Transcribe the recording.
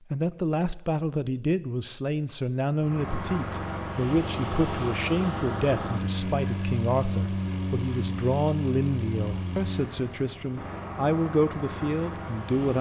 and that the last battle that he did was slain Sir Nanaun le Petite, the which he put to a shameful death in despite of King Arthur, for he was drawn limb-meal. Said Sir Tristram, I will go to the field and do what